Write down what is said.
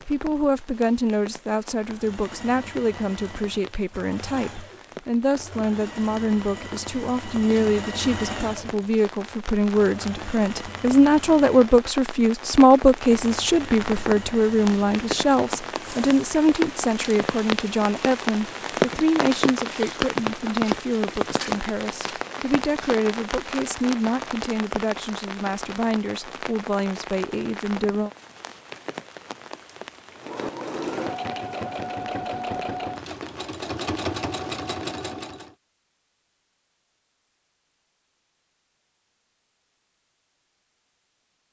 People who have begun to notice the outside of their books naturally come to appreciate paper and type, and thus learn that the modern book is too often merely the cheapest possible vehicle for putting words into print. It is natural that where books were few, small bookcases should be preferred to a room lined with shelves, and in the 17th century, according to John Evelyn, the 3 nations of Great Britain contained fewer books than Paris. To be decorative, a bookcase need not contain the productions of the master binders, old volumes by Ave and de Rome.